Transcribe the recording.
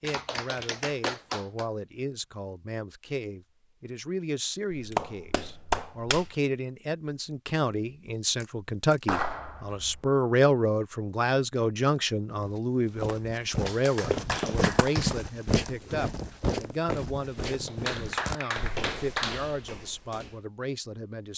they, for while it is called Mammoth Cave, it is really a series of caves, are located in Edmonson County in central Kentucky on a spur railroad from Glasgow Junction on the Louisville and Nashville Railroad, where the bracelet had been picked up and the gun of one of the missing men was found within 50 yards of the spot where the bracelet had been discovered.